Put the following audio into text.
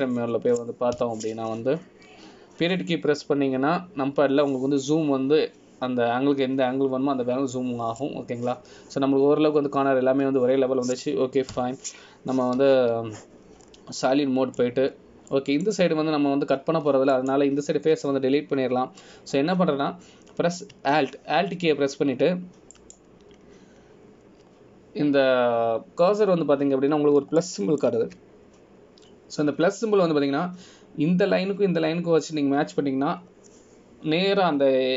HTML போய் வந்து பார்த்தோம் அப்படின்னா வந்து பீரியட் கீ ப்ரெஸ் பண்ணிங்கன்னா நம்பரில் உங்களுக்கு வந்து ஜூம் வந்து அந்த ஆங்கிளுக்கு எந்த ஆங்கிள் வேணுமோ அந்த வேலை ஜூம் ஆகும் ஓகேங்களா. ஸோ நம்மளுக்கு ஓரளவுக்கு வந்து கார்னர் எல்லாமே வந்து ஒரே லெவல் வந்துச்சு. Okay fine. நம்ம வந்து சாலிட் மோட் போய்ட்டு ஓகே இந்த சைடு வந்து நம்ம வந்து கட் பண்ண போகிறதில்ல, அதனால் இந்த சைடு ஃபேஸை வந்து டெலீட் பண்ணிடலாம். ஸோ என்ன பண்ணுறேன்னா ப்ரெஸ் ஆல்ட் கீயை ப்ரெஸ் பண்ணிவிட்டு இந்த கர்சர் வந்து பார்த்திங்க அப்படின்னா உங்களுக்கு ஒரு ப்ளஸ் சிம்பிள் காட்டுது. ஸோ இந்த ப்ளஸ் சிம்பிள் வந்து பார்த்திங்கன்னா இந்த லைனுக்கும் இந்த லைனுக்கும் வச்சு நீங்கள் மேட்ச் பண்ணிங்கன்னா நேராக அந்த